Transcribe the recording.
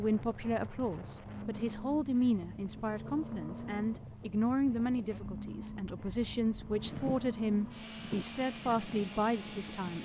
win popular applause, but his whole demeanour inspired confidence and, ignoring the many difficulties and oppositions which thwarted him, he steadfastly bided his time